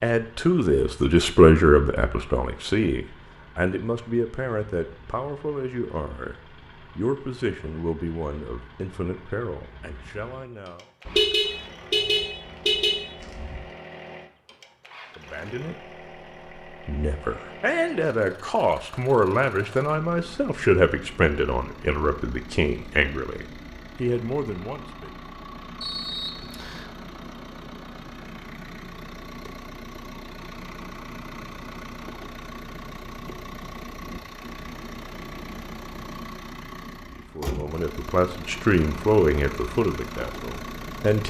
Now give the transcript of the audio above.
Add to this the displeasure of the Apostolic See, and it must be apparent that, powerful as you are, your position will be one of infinite peril. And shall I now abandon it? Never. And at a cost more lavish than I myself should have expended on it, interrupted the king angrily. He had more than once been. For a moment at the placid stream flowing at the foot of the castle, and